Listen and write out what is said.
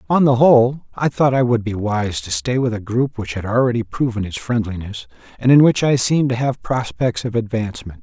On the whole, I thought I would be wise to stay with a group which had already proven its friendliness, and in which I seemed to have prospects of advancement.